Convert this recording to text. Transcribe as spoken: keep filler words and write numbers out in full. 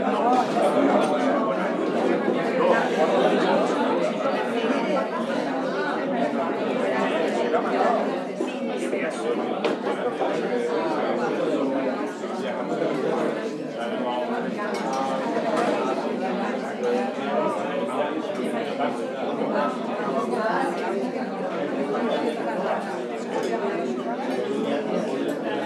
(no speech)